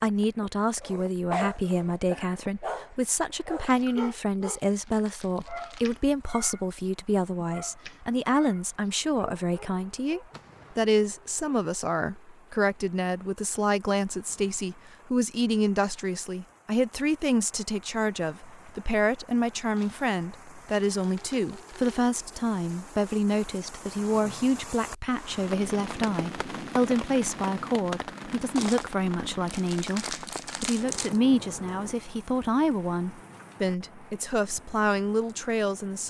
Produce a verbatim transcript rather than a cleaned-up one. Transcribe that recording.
I need not ask you whether you are happy here, my dear Catherine. With such a companion and friend as Isabella Thorpe, it would be impossible for you to be otherwise. And the Allens, I'm sure, are very kind to you? That is, some of us are, corrected Ned, with a sly glance at Stacy, who was eating industriously. I had three things to take charge of, the parrot and my charming friend. That is only two. For the first time, Beverly noticed that he wore a huge black patch over his left eye, held in place by a cord. He doesn't look very much like an angel, but he looked at me just now as if he thought I were one. And its hoofs ploughing little trails in the